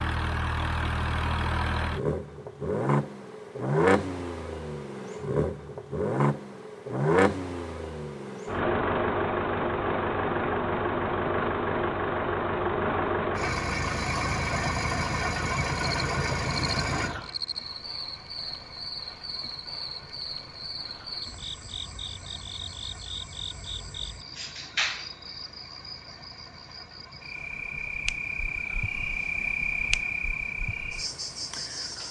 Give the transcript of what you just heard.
(no speech)